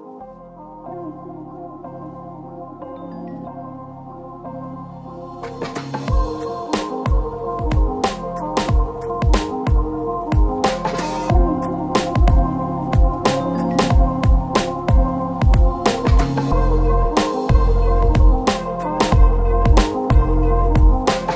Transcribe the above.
(no speech)